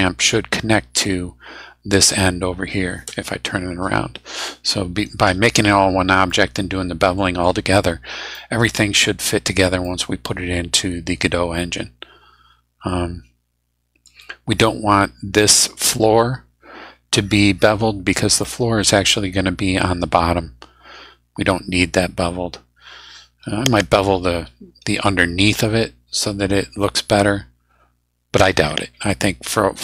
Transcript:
amp should connect to this end over here if I turn it around. So by making it all one object and doing the beveling all together, everything should fit together once we put it into the Godot engine. We don't want this floor to be beveled because the floor is actually going to be on the bottom. We don't need that beveled. I might bevel the underneath of it so that it looks better, but I doubt it. I think for